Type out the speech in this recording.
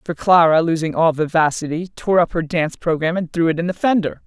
For Clara, losing all vivacity tore up her dance program and threw it in the fender.